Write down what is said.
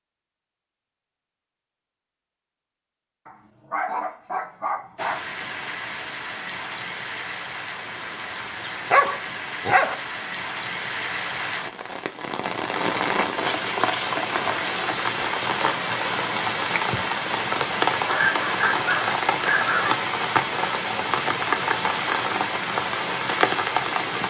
(no speech)